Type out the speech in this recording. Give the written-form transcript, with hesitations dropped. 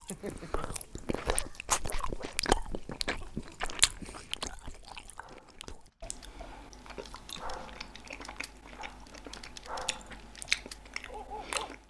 (no speech)